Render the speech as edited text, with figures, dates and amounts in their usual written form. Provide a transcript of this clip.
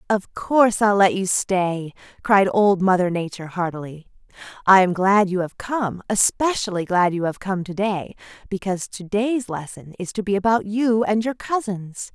"Of course I'll let you stay," cried Old Mother Nature heartily. "I am glad you have come, especially glad you have come today, because today's lesson is to be about you and your cousins.